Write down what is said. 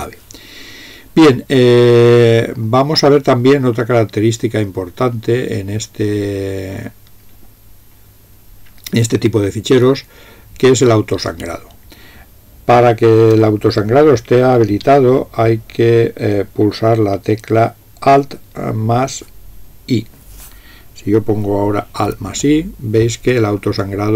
Bien, vamos a ver también otra característica importante en este tipo de ficheros, que es el autosangrado. Para que el autosangrado esté habilitado hay que pulsar la tecla Alt más I. Si yo pongo ahora Alt más I, veis que el autosangrado